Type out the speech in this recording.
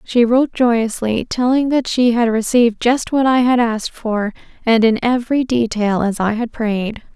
She wrote joyously, telling that she had received just what I had asked for, and in every detail as I had prayed.